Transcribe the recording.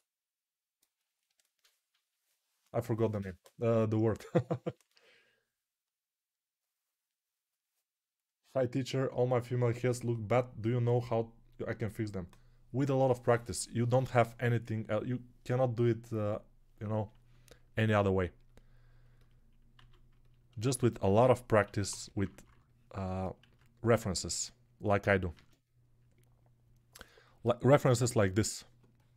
I forgot the name, the word. Hi teacher, all my female hairs look bad. Do you know how I can fix them? With a lot of practice. You don't have anything else. You cannot do it, you know, any other way. Just with a lot of practice, with references, like I do. References like this.